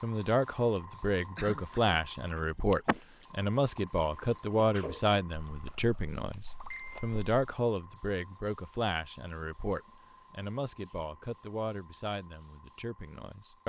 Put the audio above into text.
From the dark hull of the brig broke a flash and a report, and a musket ball cut the water beside them with a chirping noise. From the dark hull of the brig broke a flash and a report, and a musket ball cut the water beside them with a chirping noise.